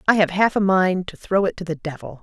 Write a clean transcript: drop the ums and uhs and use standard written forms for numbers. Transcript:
I have half a mind to throw it to the devil.